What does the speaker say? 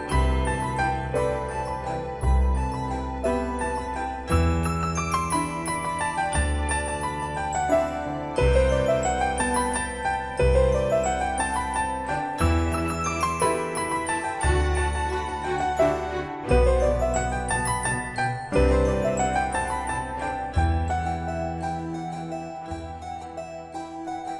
(no speech)